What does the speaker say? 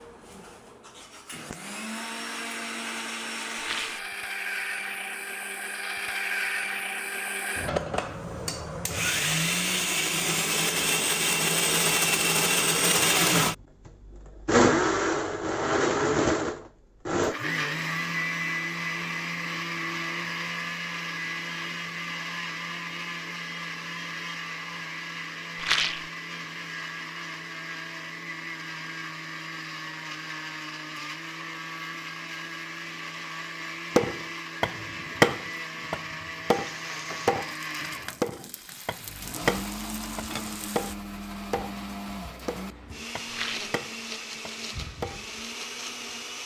(no speech)